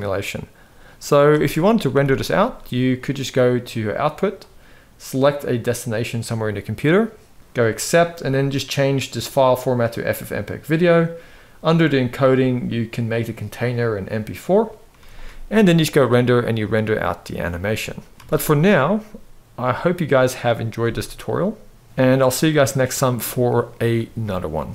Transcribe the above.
simulation. So if you want to render this out, you could just go to your output, select a destination somewhere in the computer, go accept, and then just change this file format to FFmpeg video. Under the encoding, you can make the container an MP4, and then you just go render and you render out the animation. But for now, I hope you guys have enjoyed this tutorial, and I'll see you guys next time for another one.